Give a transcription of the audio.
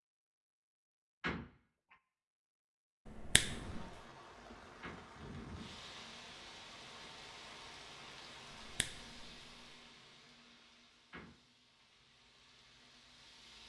(no speech)